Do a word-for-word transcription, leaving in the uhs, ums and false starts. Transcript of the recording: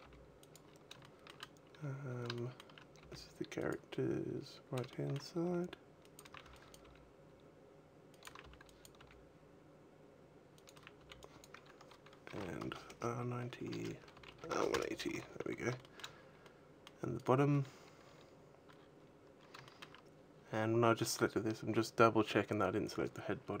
Um, this is the character's right hand side. And R ninety, R one eighty, there we go. And the bottom. And when I just selected this, I'm just double checking that I didn't select the head bottom.